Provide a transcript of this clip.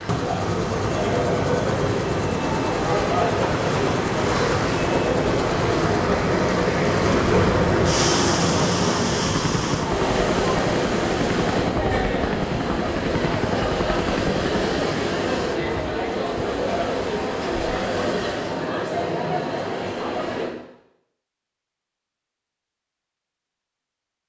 (no speech)